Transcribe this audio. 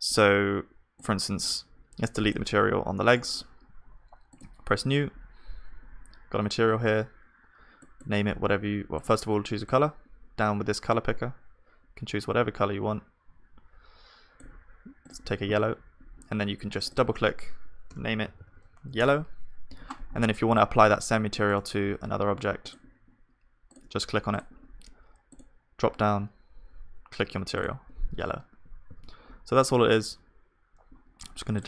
So for instance, let's delete the material on the legs, press new, got a material here, name it whatever you, well, first of all choose a color, down with this color picker, you can choose whatever color you want. Let's take a yellow, and then you can just double click, name it yellow, and then if you want to apply that same material to another object, just click on it, drop down, click your material, yellow. So that's all it is. I'm just going to